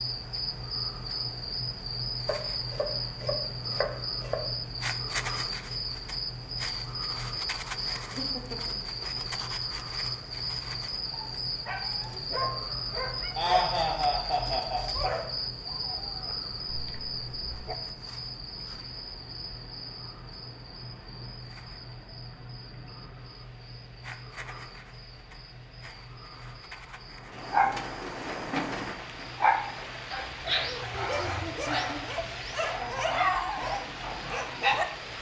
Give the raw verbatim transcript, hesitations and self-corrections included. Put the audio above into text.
(no speech)